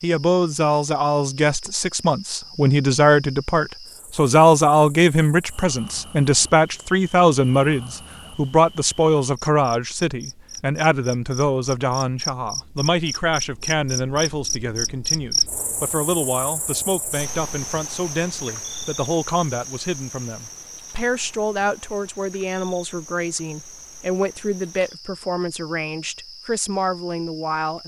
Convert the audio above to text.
He abode Zalzaal's guest 6 months, when he desired to depart. So Zalzaal gave him rich presents, and dispatched 3,000 Marids, who brought the spoils of Karaj city, and added them to those of Jahan Shah. The mighty crash of cannon and rifles together continued, but for a little while the smoke banked up in front so densely that the whole combat was hidden from them. Per strolled out towards where the animals were grazing, and went through the bit of performance arranged, Chris marveling the while